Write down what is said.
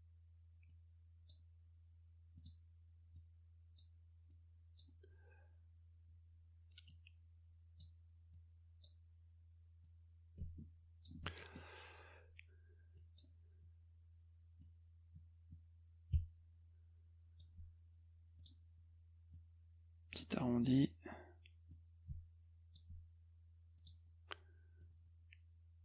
Petit arrondi.